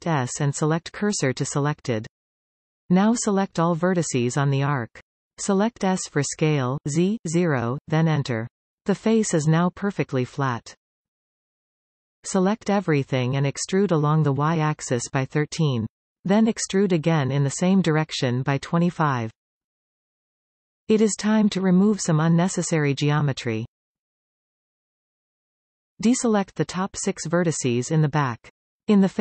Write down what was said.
Shift S and select Cursor to Selected. Now select all vertices on the arc. Select S for Scale, Z, 0, then Enter. The face is now perfectly flat. Select everything and extrude along the Y-axis by 13. Then extrude again in the same direction by 25. It is time to remove some unnecessary geometry. Deselect the top 6 vertices in the back. In the